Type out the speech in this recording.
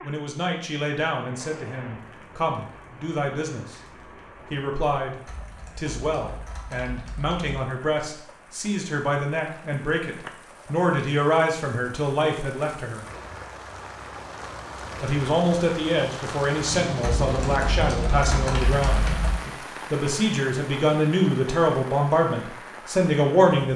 When it was night, she lay down and said to him, "Come, do thy business." He replied, "'Tis well," and, mounting on her breast, seized her by the neck and brake it, nor did he arise from her till life had left her. But he was almost at the edge before any sentinel saw the black shadow passing over the ground. The besiegers had begun anew the terrible bombardment, sending a warning that